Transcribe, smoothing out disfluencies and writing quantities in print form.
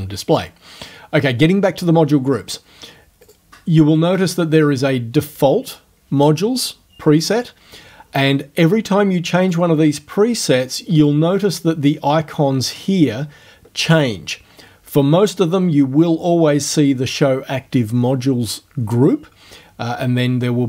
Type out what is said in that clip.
display. Okay, getting back to the module groups. You will notice that there is a default modules preset, and every time you change one of these presets, you'll notice that the icons here change. For most of them, you will always see the Show Active Modules group, and then there will